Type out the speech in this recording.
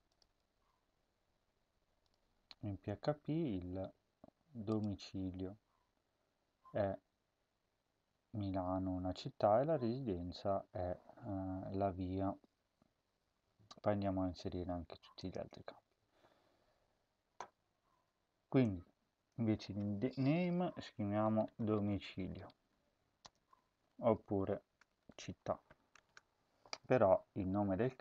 In PHP il domicilio è Milano, una città, e la residenza è la via. Poi andiamo a inserire anche tutti gli altri campi. Quindi invece di name scriviamo domicilio oppure città, però il nome del